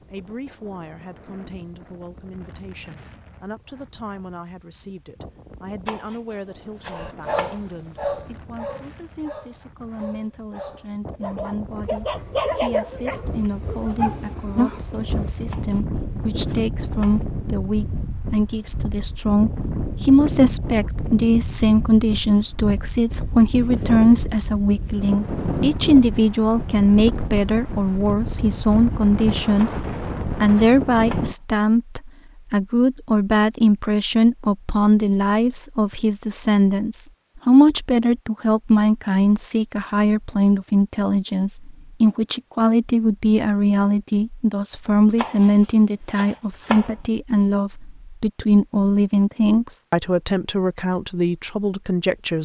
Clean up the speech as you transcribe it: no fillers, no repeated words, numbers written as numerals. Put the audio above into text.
A brief wire had contained the welcome invitation, and up to the time when I had received it, I had been unaware that Hilton was back in England. If one possessing physical and mental strength in one body, he assists in upholding a corrupt social system which takes from the weak and gives to the strong, he must expect these same conditions to exist when he returns as a weakling. Each individual can make better or worse his own condition, and thereby stamp a good or bad impression upon the lives of his descendants. How much better to help mankind seek a higher plane of intelligence, in which equality would be a reality, thus firmly cementing the tie of sympathy and love between all living things. To attempt to recount the troubled conjectures